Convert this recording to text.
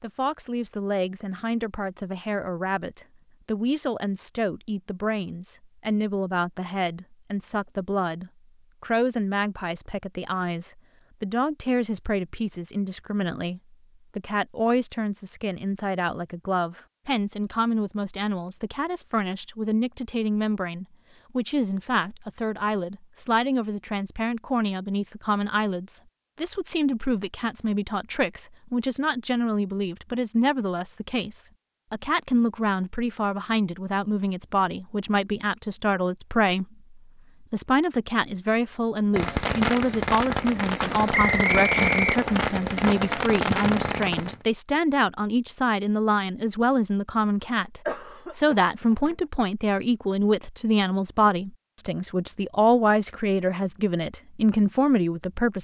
The fox leaves the legs and hinder parts of a hare or rabbit. The weasel and stoat eat the brains, and nibble about the head, and suck the blood. Crows and magpies peck at the eyes. The dog tears his prey to pieces indiscriminately. The cat always turns the skin inside out like a glove. Hence, in common with most animals, the cat is furnished with a nictitating membrane, which is, in fact, a third eyelid, sliding over the transparent cornea beneath the common eyelids. This would seem to prove that cats may be taught tricks, which is not generally believed, but is nevertheless the case. A cat can look round pretty far behind it without moving its body, which might be apt to startle its prey. The spine of the cat is very full and loose, in order that all its movements in all possible directions and circumstances may be free and unrestrained. They stand out on each side in the lion as well as in the common cat, so that from point to point they are equal in width to the animal's body. Instincts which the all-wise Creator has given it, in conformity with the purpose